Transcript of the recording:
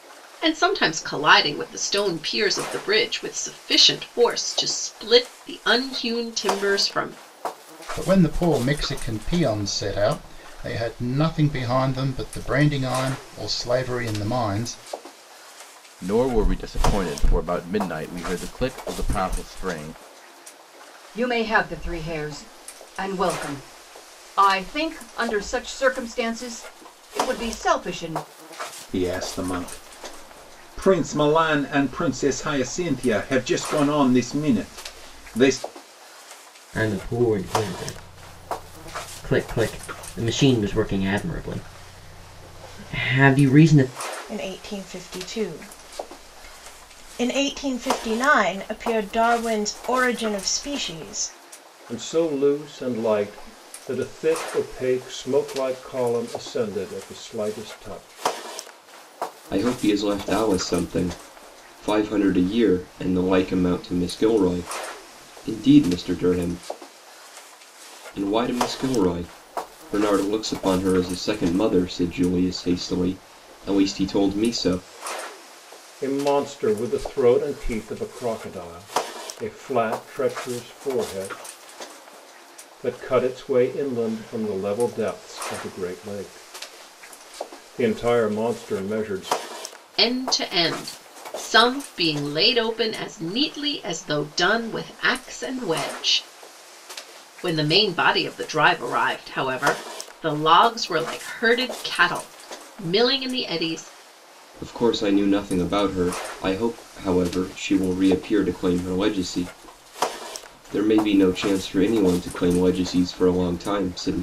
and sometimes colliding with the stone piers of the bridge with sufficient force to split the unhewn timbers from it. But when the poor Mexican peons set out, they had nothing behind them but the branding iron or slavery in the mines. Nor were we disappointed, for about midnight we heard the click of the powerful spring. You may have the 3 hares, and welcome. I think, under such circumstances, it would be selfish in... He asked the monk. Prince Milan and Princess Hyacinthia have just gone on this minute. And the poor examiner. Click, click. The machine was working admirably. Have you reason to... In 1852. In 1859 appeared Darwin's Origin of Species. And so loose and light that a thick, opaque, smoke-like column ascended at the slightest touch. I hope he has left Alice something. 500 a year, and the like amount to Miss Gilroy. Indeed, Mr. Durham. And why to Miss Gilroy? Bernardo looks upon her as a second mother, said Julius hastily. At least he told me so. A monster with the throat and teeth of a crocodile, a flat, treacherous forehead that cut its way inland from the level depths of the Great Lake. The entire monster measured end to end, some being laid open as neatly as though done with axe and wedge. When the main body of the drive arrived, however, the logs were like herded cattle, milling in the eddies. Of course I knew nothing about her. I hope, however, she will reappear to claim her legacy. There may be no chance for anyone to claim legacies for a long time, said